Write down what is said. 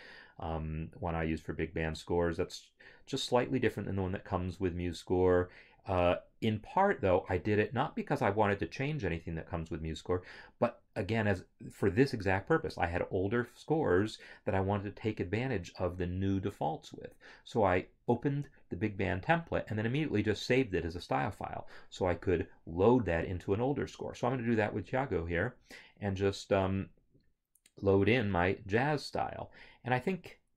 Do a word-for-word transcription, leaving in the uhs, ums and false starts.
Um, one I use for big band scores, that's just slightly different than the one that comes with MuseScore. Uh, in part, though, I did it not because I wanted to change anything that comes with MuseScore, but again, as for this exact purpose. I had older scores that I wanted to take advantage of the new defaults with. So I opened the big band template and then immediately just saved it as a style file so I could load that into an older score. So I'm going to do that with Thiago here and just um, load in my jazz style. And I think